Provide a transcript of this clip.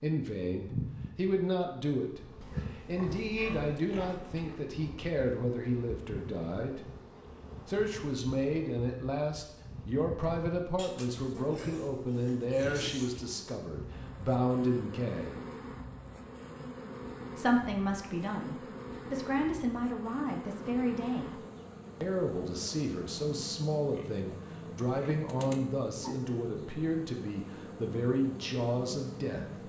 in vain. He would not do it. Indeed, I do not think that he cared whether he lived or died. Search was made, and at last your private apartments were broken open, and there she was discovered, bound in gag. Something must be done. Miss Grandison might arrive this very day. Terrible to see her, so small a thing, driving on thus into what appeared to be the very jaws of death.